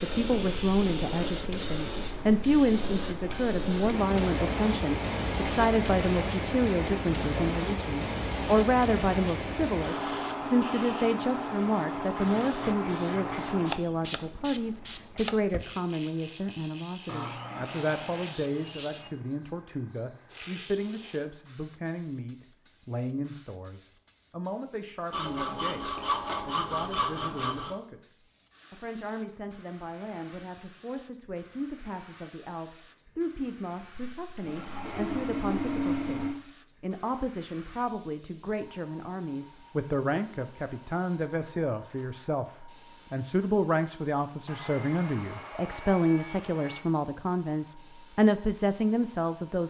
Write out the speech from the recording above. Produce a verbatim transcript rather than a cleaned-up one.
The people were thrown into agitation, and few instances occurred of more violent dissensions excited by the most material differences in religion, or rather by the most frivolous, since it is a just remark that the more affinity there is between theological parties, the greater commonly is their animosity. After that followed days of activity in Tortuga, refitting the ships, book-canning meat, laying in stores. A moment they sharpened the gate, as he brought his visitor into focus. A French army sent to them by land would have to force its way through the passes of the Alps, through Piedmont, through Tuscany, and through the Pontifical States, in opposition probably to great German armies. With the rank of Capitaine de Vaisseau for yourself, and suitable ranks for the officers serving under you. Expelling the seculars from all the convents, and of possessing themselves of those